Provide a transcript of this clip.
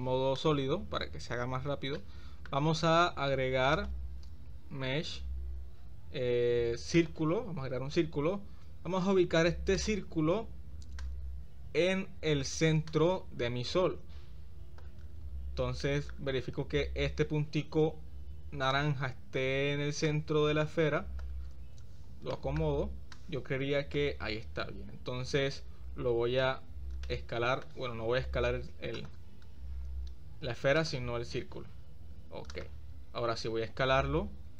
modo sólido para que se haga más rápido, vamos a agregar mesh círculo. Vamos a agregar un círculo. Vamos a ubicar este círculo en el centro de mi sol. Entonces verifico que este puntico naranja esté en el centro de la esfera, lo acomodo. Yo creería que ahí está bien, entonces lo voy a escalar. Bueno, no voy a escalar la esfera, sino el círculo. Ok, ahora sí voy a escalarlo.